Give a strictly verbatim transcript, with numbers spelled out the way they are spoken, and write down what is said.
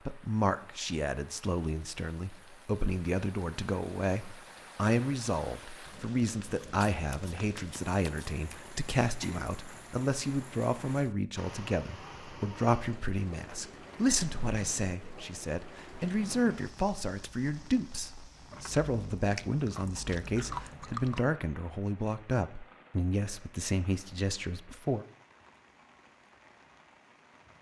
But Mark, she added slowly and sternly, opening the other door to go away, I am resolved, for reasons that I have and hatreds that I entertain, to cast you out, unless you withdraw from my reach altogether, or drop your pretty mask. Listen to what I say, she said, and reserve your false arts for your dupes. Several of the back windows on the staircase had been darkened or wholly blocked up, and yes, with the same hasty gesture as before.